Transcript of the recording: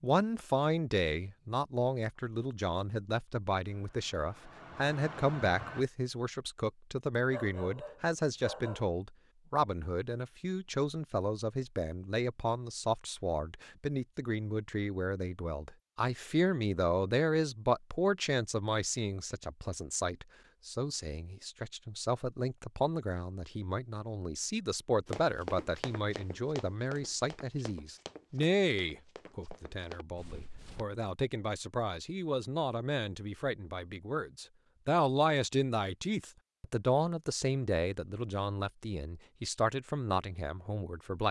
One fine day, not long after Little John had left abiding with the sheriff, and had come back with his worship's cook to the merry greenwood, as has just been told, Robin Hood and a few chosen fellows of his band lay upon the soft sward beneath the greenwood tree where they dwelled. "I fear me, though, there is but poor chance of my seeing such a pleasant sight." So saying, he stretched himself at length upon the ground, that he might not only see the sport the better, but that he might enjoy the merry sight at his ease. "Nay," quoth the tanner boldly, for thou taken by surprise, he was not a man to be frightened by big words. "Thou liest in thy teeth." At the dawn of the same day that Little John left the inn, he started from Nottingham homeward for Blyth.